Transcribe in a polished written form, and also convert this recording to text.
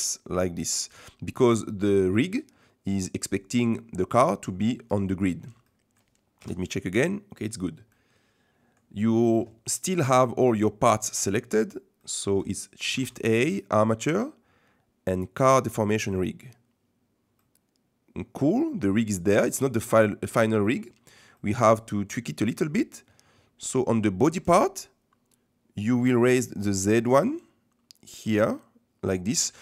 like this, because the rig is expecting the car to be on the grid. Let me check again. Okay, it's good. You still have all your parts selected, so it's Shift A, armature, and car deformation rig. Cool, the rig is there. It's not the final rig. We have to tweak it a little bit. So on the body part, you will raise the Z1 here, like this.